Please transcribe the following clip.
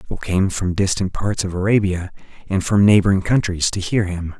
People came from distant parts of Arabia and from neighboring countries to hear him.